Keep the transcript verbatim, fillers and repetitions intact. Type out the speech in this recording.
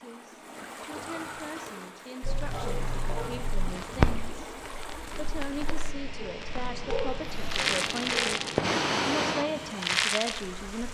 Not in person to the instructions of the people in these things, but only to see to it that the proper teachers were appointed, and that they attended to their duties in a